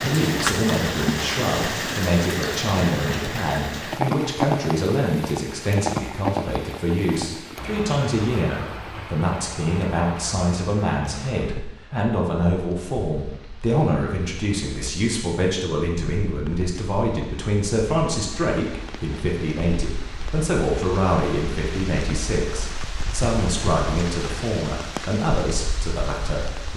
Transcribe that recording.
Nukes are an evergreen shrub, a native of China and Japan, in which countries a land is extensively cultivated for use 3 times a year, the nuts being about the size of a man's head and of an oval form. The honour of introducing this useful vegetable into England is divided between Sir Francis Drake in 1580 and Sir Walter Raleigh in 1586, some ascribing it to the former and others to the latter.